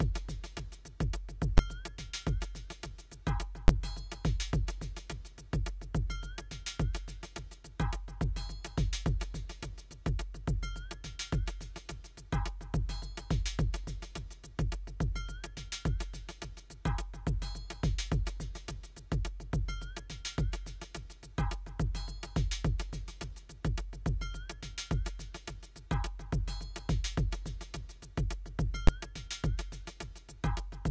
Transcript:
(no speech)